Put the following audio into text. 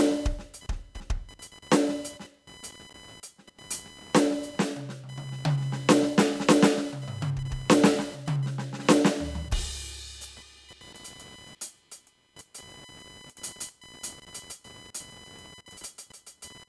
(no speech)